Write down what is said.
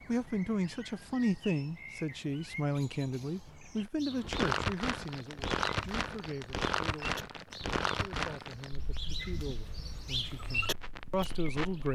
"We have been doing such a funny thing," said she, smiling candidly. "We've been to the church, rehearsing as it were." Jude forgave her, straight away. She was off for him at the cathedral when she came. Crossed to his little grave.